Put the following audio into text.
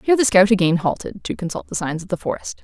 Here the scout again halted to consult the signs of the forest.